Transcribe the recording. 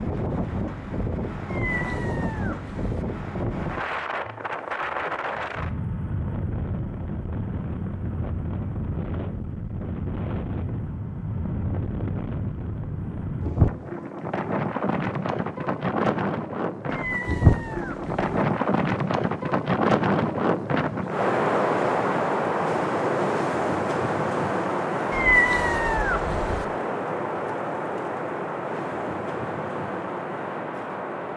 (no speech)